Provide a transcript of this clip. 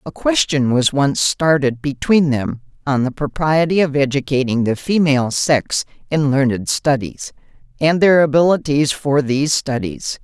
A question was once started between them on the propriety of educating the female sex in learned studies, and their abilities for these studies.